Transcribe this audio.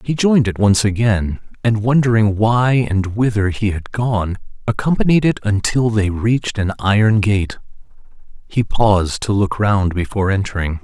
He joined it once again, and wondering why and whither he had gone, accompanied it until they reached an iron gate. He paused to look round before entering.